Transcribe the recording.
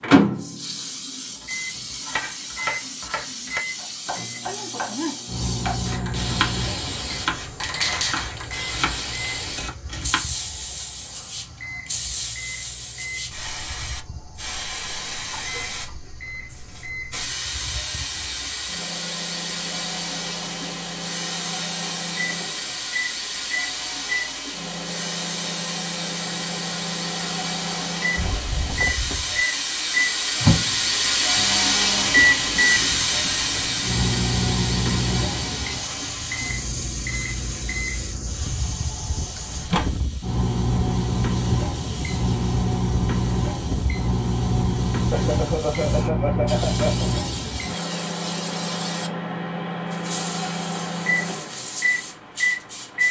(no speech)